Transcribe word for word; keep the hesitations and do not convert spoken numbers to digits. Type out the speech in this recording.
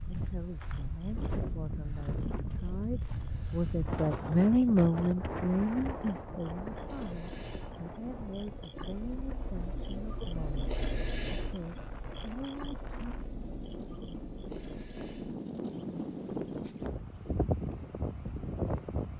And again it was on the right side. Was at that very moment claiming his own time. He had made a genuine assumption of knowledge. Okay, alright, keep